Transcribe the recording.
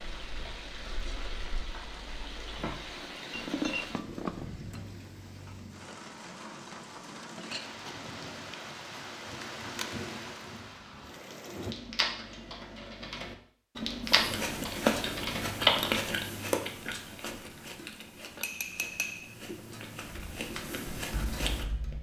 (no speech)